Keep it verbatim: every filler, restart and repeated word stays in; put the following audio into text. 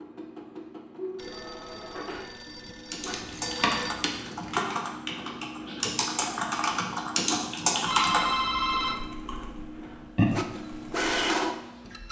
(no speech)